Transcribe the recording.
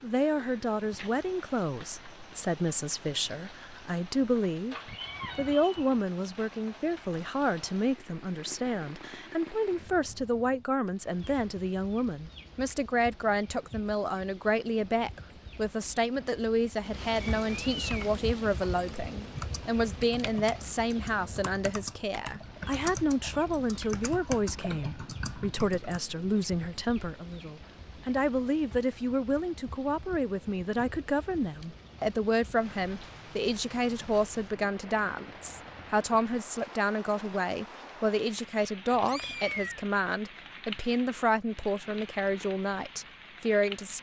"They are her daughter's wedding clothes," said Mrs. Fisher, "I do believe," for the old woman was working fearfully hard to make them understand, and pointing first to the white garments and then to the young woman. Mr. Gradgrind took the mill owner greatly aback with the statement that Louisa had no intention whatever of eloping, and was then in that same house and under his care. "I had no trouble until your boys came," retorted Esther, losing her temper a little, "and I believed that if you were willing to cooperate with me that I could govern them." At the word from him the educated horse had begun to dance, how Tom had slipped down and got away, while the educated dog, at his command, had penned the frightened porter in the carriage all night, fearing to